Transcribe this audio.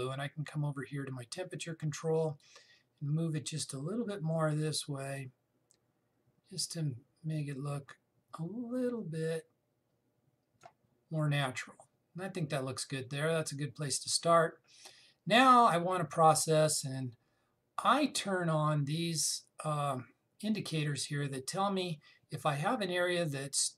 And I can come over here to my temperature control and move it just a little bit more this way, just to make it look a little bit more natural. And I think that looks good there. That's a good place to start. Now I want to process, and I turn on these indicators here that tell me if I have an area that's